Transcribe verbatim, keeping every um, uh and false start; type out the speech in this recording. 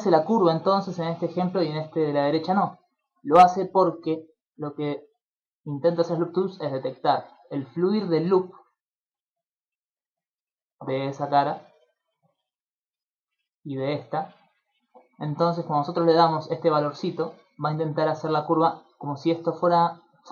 hace la curva entonces en este ejemplo y en este de la derecha no? Lo hace porque lo que intenta hacer LoopTools es detectar el fluir del loop de esa cara y de esta. Entonces cuando nosotros le damos este valorcito, va a intentar hacer la curva como si esto fuera